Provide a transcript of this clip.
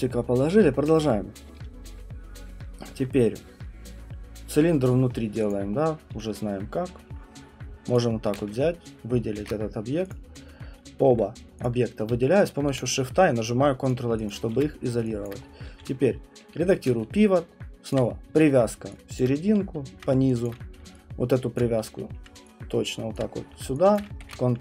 Положили, продолжаем. Теперь цилиндр внутри делаем, да, уже знаем как. Можем вот так вот взять, выделить этот объект. Оба объекта выделяю с помощью Shift и нажимаю Ctrl-1, чтобы их изолировать. Теперь редактирую пивот. Снова привязка в серединку, по низу. Вот эту привязку точно вот так вот сюда.